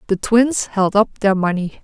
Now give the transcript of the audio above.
The twins held up their money.